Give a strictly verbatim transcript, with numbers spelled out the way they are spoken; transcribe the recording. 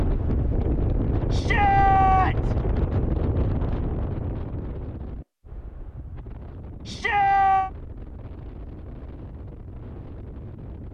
Shit! Shit!